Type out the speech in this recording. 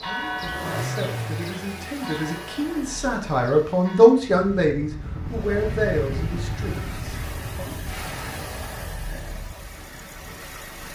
Myself that it was intended as a keen satire upon those young ladies who wear veils in the streets.